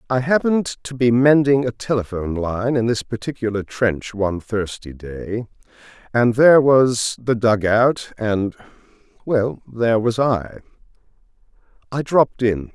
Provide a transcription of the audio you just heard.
I happened to be mending a telephone line in this particular trench one thirsty day, and there was the dugout, and, well, there was I. I dropped in,